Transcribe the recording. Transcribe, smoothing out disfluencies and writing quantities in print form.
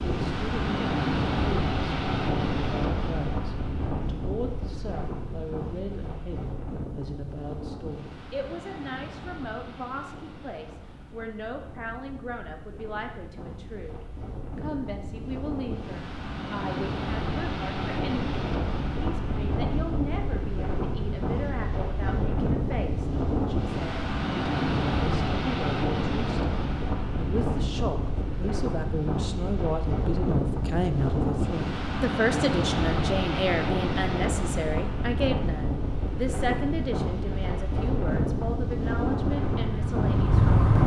Toward the south lay a red hill as in a bad storm. It was a nice, remote, bosky place where no prowling grown-up would be likely to intrude. Come, Bessie, we will leave her. I wouldn't have your heart for anything. Please pray that you'll never be able to eat a bitter apple without making a face, she said. And with the shock, a piece of apple which Snow White had bitten off came out of her throat. The first edition of Jane Eyre being unnecessary, I gave none. This second edition demands a few words both of acknowledgement and miscellaneous.